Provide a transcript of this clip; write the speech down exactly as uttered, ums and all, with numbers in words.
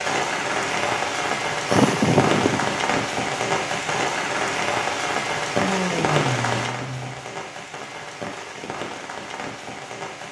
(no speech)